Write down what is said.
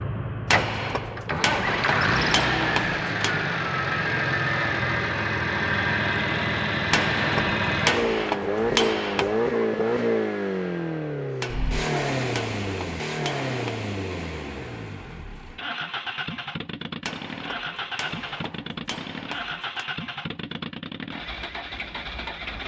(no speech)